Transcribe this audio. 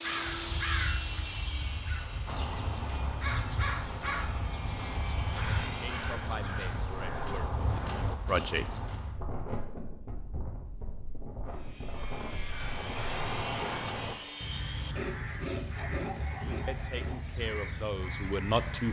Crunchy. Had taken care of those who were not too